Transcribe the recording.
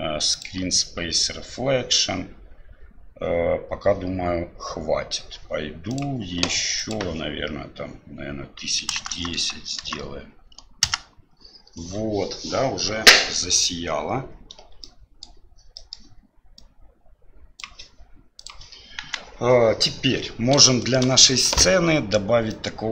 Screen Space Reflection. Пока, думаю, хватит. Пойду еще, наверное, там, 1010 сделаем. Вот, да, уже засияло. Теперь можем для нашей сцены добавить такого